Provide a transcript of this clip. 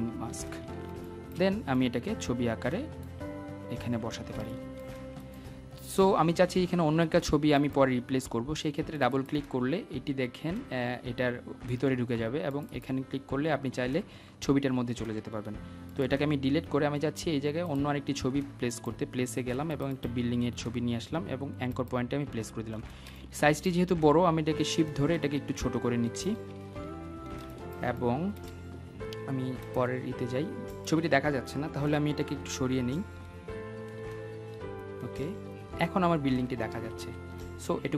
Mask. দেন আমি এটাকে ছবি আকারে এখানে বসাতে পারি। সো আমি চাচ্ছি এখানে অন্য একটা ছবি আমি পরে রিপ্লেস করব, সেই ক্ষেত্রে ডাবল ক্লিক করলে এটি দেখেন এটার ভিতরে ঢুকে যাবে এবং এখানে ক্লিক করলে আপনি চাইলে ছবিটার মধ্যে চলে যেতে পারবেন। তো এটাকে আমি ডিলিট করে আমি যাচ্ছি এই জায়গায় অন্য আরেকটি ছবি প্লেস করতে। প্লেসে গেলাম এবং একটা বিল্ডিংয়ের ছবি নিয়ে আসলাম এবং অ্যাঙ্কর পয়েন্টে আমি প্লেস করে দিলাম। সাইজটি যেহেতু বড়, আমি এটাকে শিফট ধরে এটাকে একটু ছোট করে নিচ্ছি এবং আমি পরের ইতে যাই। ছবিটি দেখা যাচ্ছে না, তাহলে আমি এটাকে একটু সরিয়ে নিই। ওকে, এখন আমার বিল্ডিংটি দেখা যাচ্ছে। সো